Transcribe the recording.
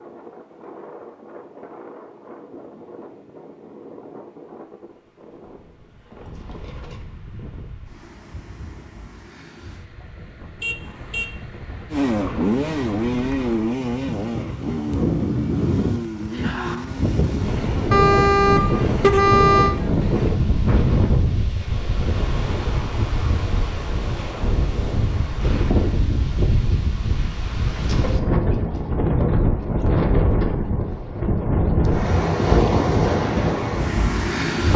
(no speech)